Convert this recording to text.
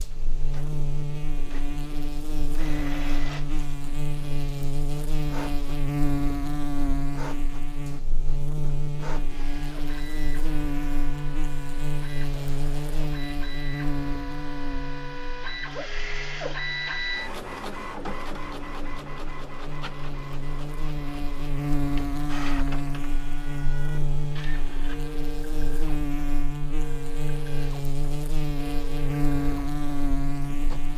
(no speech)